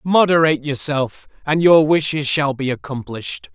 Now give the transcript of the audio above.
Moderate yourself, and your wishes shall be accomplished.